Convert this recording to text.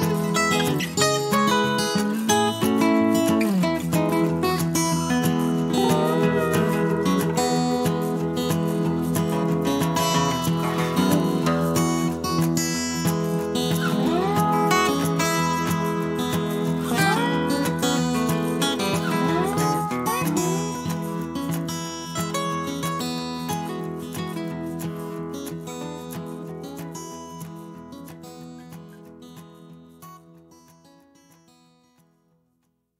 (no speech)